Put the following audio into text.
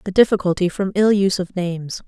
The difficulty from ill use of names.